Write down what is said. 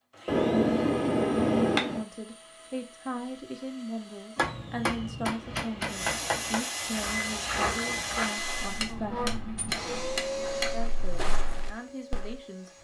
They tied it in bundles and then started the campaign, each carrying his father's cross on his back. And his relations